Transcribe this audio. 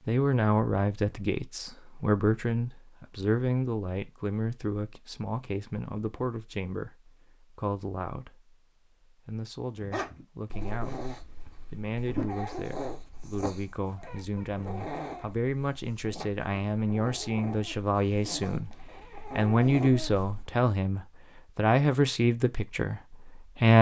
They were now arrived at the gates, where Bertrand, observing the light glimmer through a small casement of the portal chamber, called aloud; and the soldier, looking out, demanded who was there. "Ludovico," resumed Emily, "how very much interested I am in your seeing the Chevalier soon, and when you do so, tell him, that I have received the picture, and,